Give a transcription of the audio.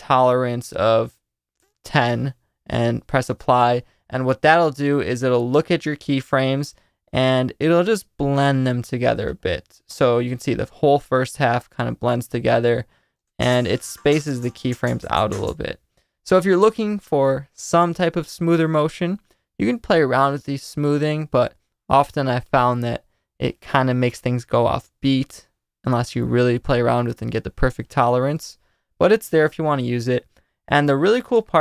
tolerance of 10 and press apply. And what that'll do is it'll look at your keyframes and it'll just blend them together a bit. So you can see the whole first half kind of blends together and it spaces the keyframes out a little bit. So if you're looking for some type of smoother motion, you can play around with the smoothing, but often I found that it kind of makes things go off beat unless you really play around with and get the perfect tolerance. But it's there if you want to use it. And the really cool part